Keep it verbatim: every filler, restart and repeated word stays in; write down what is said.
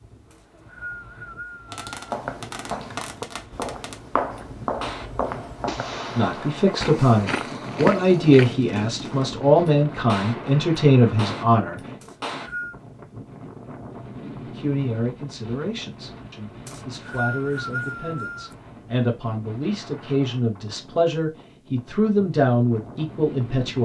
Not be fixed upon it. What idea, he asked, must all mankind entertain of his honor? Pecuniary considerations, his flatterers and dependents, and upon the least occasion of displeasure, he threw them down with equal impetuosity.